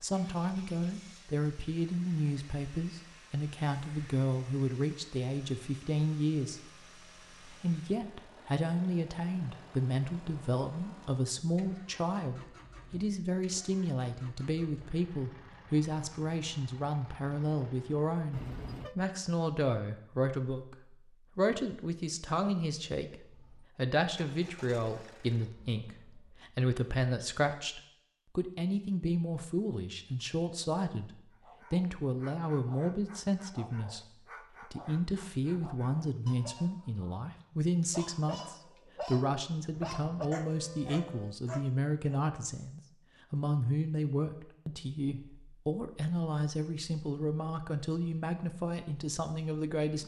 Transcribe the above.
Some time ago, there appeared in the newspapers an account of a girl who had reached the age of 15 years, and yet had only attained the mental development of a small child. It is very stimulating to be with people whose aspirations run parallel with your own. Max Nordau wrote a book. Wrote it with his tongue in his cheek, a dash of vitriol in the ink, and with a pen that scratched. Could anything be more foolish and short-sighted than to allow a morbid sensitiveness to interfere with one's advancement in life? Within 6 months, the Russians had become almost the equals of the American artisans among whom they worked. To you, or analyze every simple remark until you magnify it into something of the greatest